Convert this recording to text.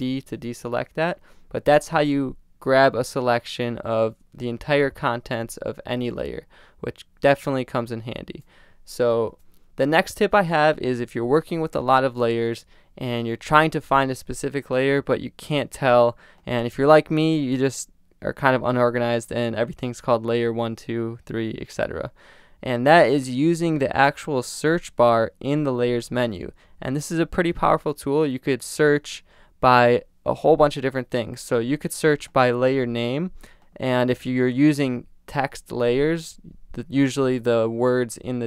B to deselect that. But that's how you grab a selection of the entire contents of any layer, which definitely comes in handy. So the next tip I have is if you're working with a lot of layers and you're trying to find a specific layer but you can't tell, and if you're like me, you just are kind of unorganized and everything's called layer 1, 2, 3, etc. And that is using the actual search bar in the layers menu. And this is a pretty powerful tool. You could search by a whole bunch of different things. So you could search by layer name, and if you're using text layers, usually the words in the